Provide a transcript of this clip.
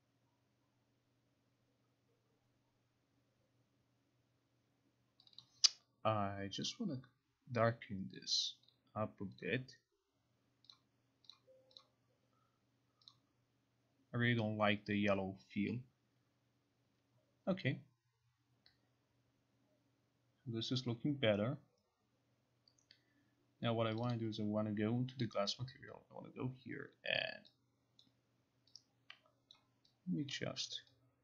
I just want to darken this up a bit. I really don't like the yellow feel. Okay. So this is looking better. Now what I want to do is I want to go into the glass material. I want to go here and let me just